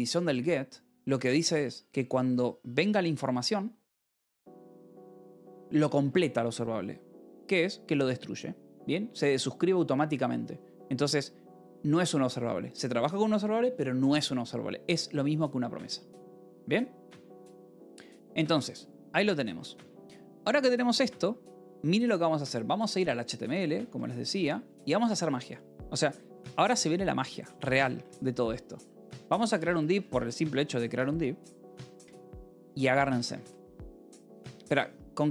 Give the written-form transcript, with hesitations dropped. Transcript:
definición del get, lo que dice es que cuando venga la información, lo completa lo observable. ¿Qué es? Que lo destruye. ¿Bien? Se desuscribe automáticamente. Entonces, no es un observable. Se trabaja con un observable, pero no es un observable. Es lo mismo que una promesa. ¿Bien? Entonces, ahí lo tenemos. Ahora que tenemos esto, miren lo que vamos a hacer. Vamos a ir al HTML, como les decía, y vamos a hacer magia. O sea, ahora se viene la magia real de todo esto. Vamos a crear un div por el simple hecho de crear un div. Y agárrense. Espera,